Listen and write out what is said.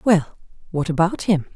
Well, what about him?